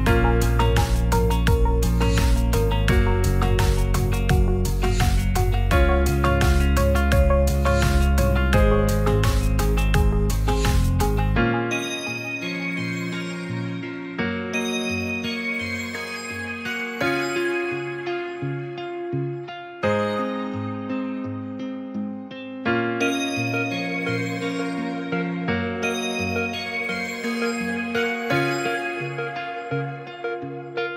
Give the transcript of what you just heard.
(no speech)